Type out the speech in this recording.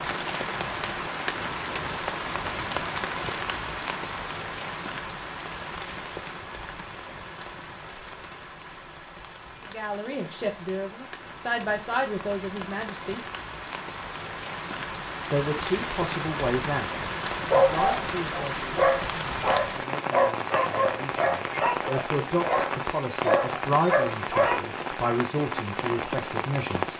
The gallery of Chef d'oeuvre, side by side with those of His Majesty. There were two possible ways out. To drive these or to adopt the policy of bridling the people by resorting to repressive measures.